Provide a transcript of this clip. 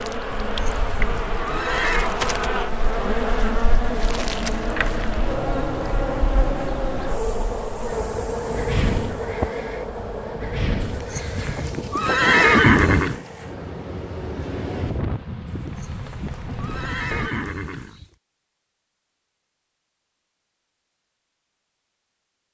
(no speech)